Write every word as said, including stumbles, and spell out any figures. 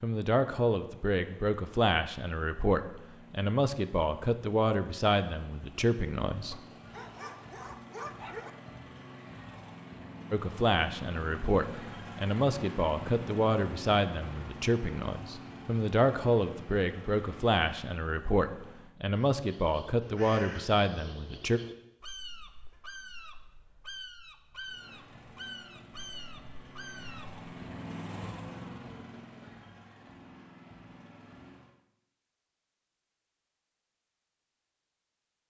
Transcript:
From the dark hull of the brig broke a flash and a report, and a musket ball cut the water beside them with a chirping noise. Broke a flash and a report, and a musket ball cut the water beside them with a chirping noise. From the dark hull of the brig broke a flash and a report, and a musket ball cut the water beside them with a chirp.